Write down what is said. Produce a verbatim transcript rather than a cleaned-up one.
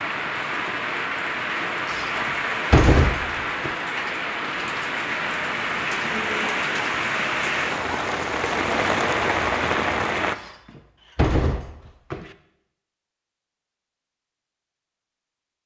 (no speech)